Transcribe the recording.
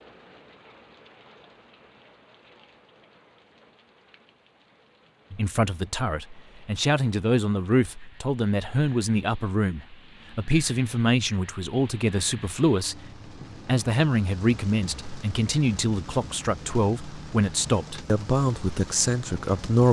in front of the turret, and shouting to those on the roof told them that Hearn was in the upper room, a piece of information which was altogether superfluous, as the hammering had recommenced and continued till the clock struck 12, when it stopped. Abound with eccentric, abnormal